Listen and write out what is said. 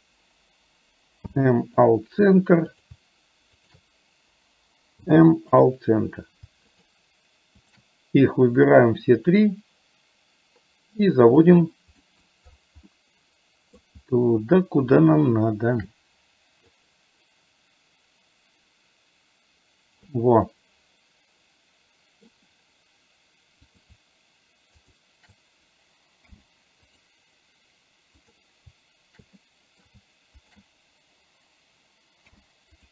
M-all-центр. M-all-центр. Их выбираем все три и заводим туда, куда нам надо. Во.